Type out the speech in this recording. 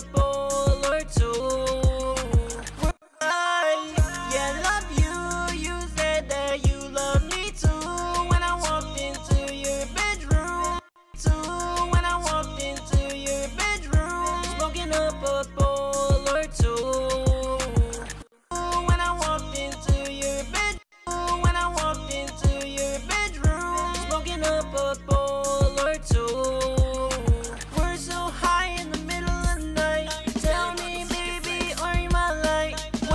couple or two. Yeah, love you. You said that you love me too. When I walked into your bedroom, when I walked into your bedroom, smoking up a bowl or two. When I walked into your bedroom, when I walked into your bedroom, smoking up a bowl or two. We're so high in the middle of the night. Tell me, baby, are you my light?